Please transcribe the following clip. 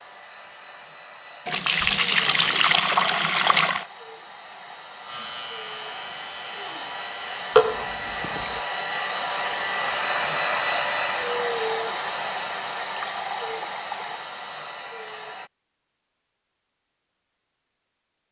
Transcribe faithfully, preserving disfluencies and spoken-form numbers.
(no speech)